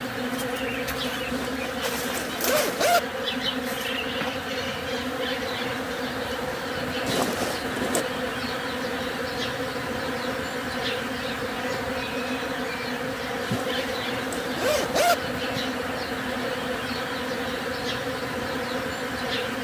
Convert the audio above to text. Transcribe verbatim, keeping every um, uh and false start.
(no speech)